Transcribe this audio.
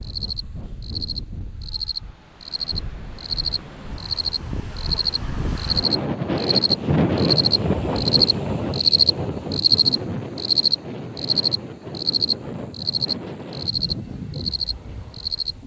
(no speech)